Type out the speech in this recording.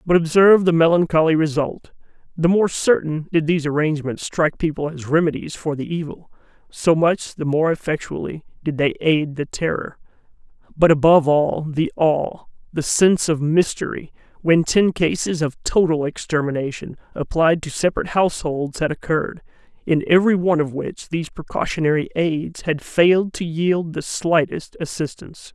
But observe the melancholy result. The more certain did these arrangements strike people as remedies for the evil, so much the more effectually did they aid the terror. But above all, the awe, the sense of mystery, when 10 cases of total extermination applied to separate households had occurred, in every one of which these precautionary aids had failed to yield the slightest assistance.